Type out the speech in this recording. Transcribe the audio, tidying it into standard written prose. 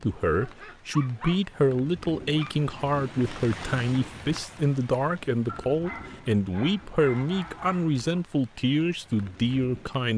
to her should beat her little aching heart with her tiny fist in the dark and the cold, and weep her meek unresentful tears to dear kind